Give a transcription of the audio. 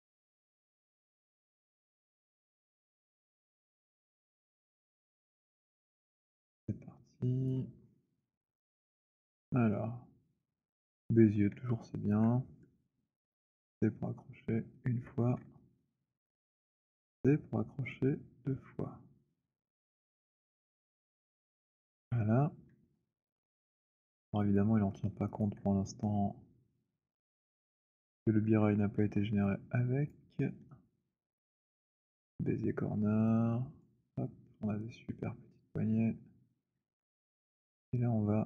C'est parti. Alors, Béziers, toujours c'est bien. C'est pour accrocher une fois. C'est pour accrocher 2 fois. Voilà. Alors évidemment, il n'en tient pas compte pour l'instant que le birail n'a pas été généré avec. Béziers corner. Hop, on a des super petites poignées. Et là, on va